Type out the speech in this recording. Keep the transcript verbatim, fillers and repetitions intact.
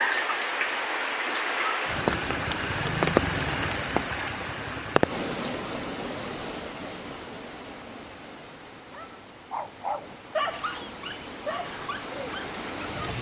(no speech)